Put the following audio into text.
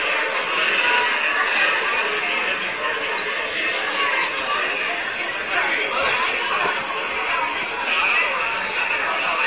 (no speech)